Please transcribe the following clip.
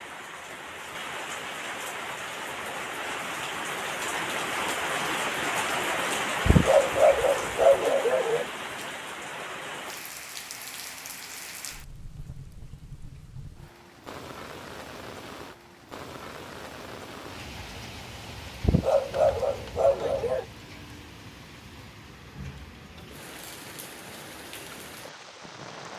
(no speech)